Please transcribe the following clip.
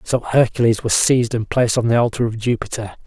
So Hercules was seized and placed on the altar of Jupiter,